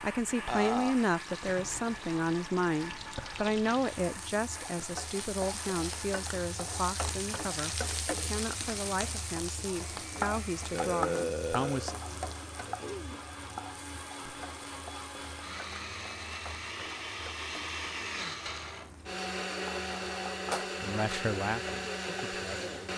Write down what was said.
I can see plainly enough that there is something on his mind, but I know it just as a stupid old hound feels there is a fox in the cover, but cannot for the life of him see how he's to draw him. Tom was... Match her lap.